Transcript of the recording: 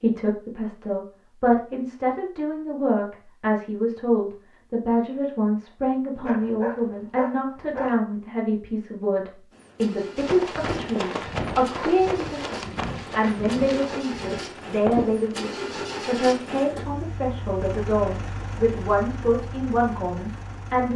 He took the pestle, but instead of doing the work as he was told, the badger at once sprang upon the old woman and knocked her down with a heavy piece of wood. In the thickest of the trees a queer little sound, and when they looked into it, there lay the witch, with her head on the threshold of the door, with one foot in one corner and